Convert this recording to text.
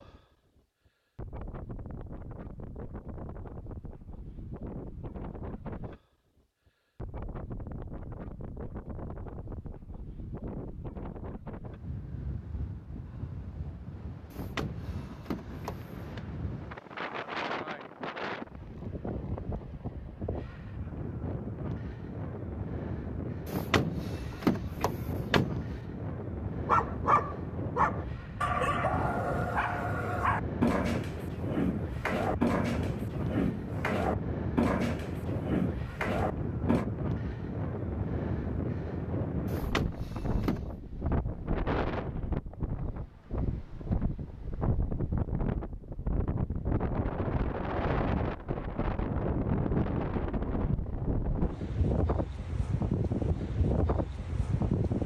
(no speech)